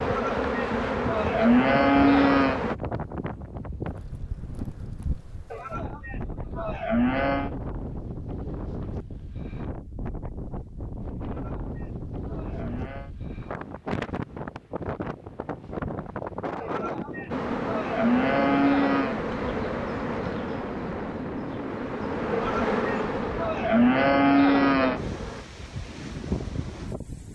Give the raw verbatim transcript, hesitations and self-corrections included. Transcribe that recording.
(no speech)